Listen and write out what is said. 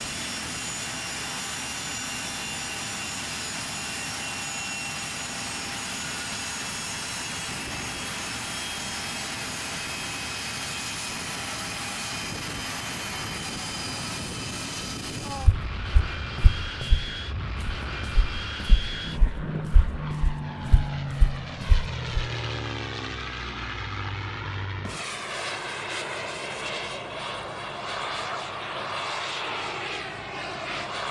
(no speech)